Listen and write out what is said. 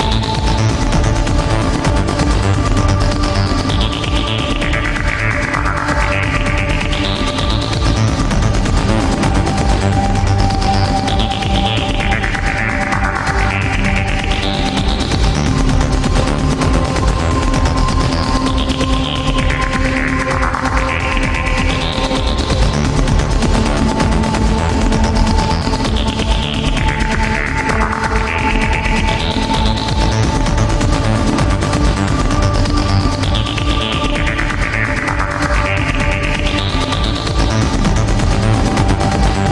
(no speech)